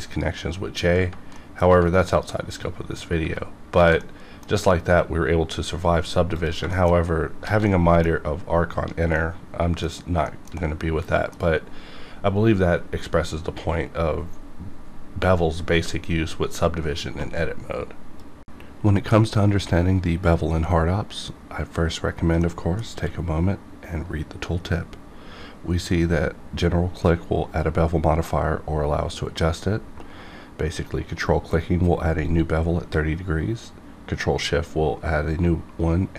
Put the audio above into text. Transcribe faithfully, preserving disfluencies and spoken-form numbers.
connections with Jay. However, that's outside the scope of this video. But just like that, we were able to survive subdivision. However, having a miter of arc on enter, I'm just not going to be with that. But I believe that expresses the point of bevel's basic use with subdivision in edit mode. When it comes to understanding the bevel in hardops, I first recommend, of course, take a moment and read the tooltip. We see that general click will add a bevel modifier or allow us to adjust it. Basically, control clicking will add a new bevel at thirty degrees. Control shift will add a new one